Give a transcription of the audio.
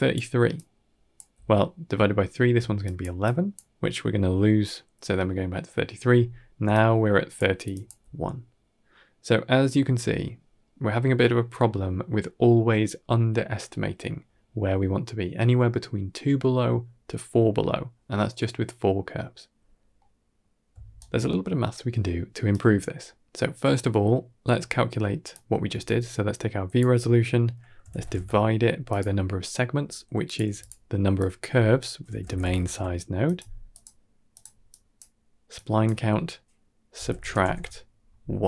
33. Well, divided by 3, this one's going to be 11, which we're going to lose. So then we're going back to 33. Now we're at 31. So as you can see, we're having a bit of a problem with always underestimating where we want to be, anywhere between 2 below to 4 below, and that's just with 4 curves. There's a little bit of maths we can do to improve this. So first of all, let's calculate what we just did. So let's take our V resolution, let's divide it by the number of segments, which is the number of curves with a domain sized node. Spline count, subtract